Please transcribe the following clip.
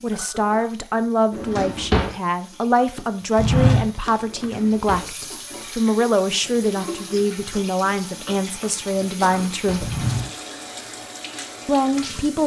What a starved, unloved life she had had, a life of drudgery and poverty and neglect. For Marilla was shrewd enough to read between the lines of Anne's history and divine truth. When people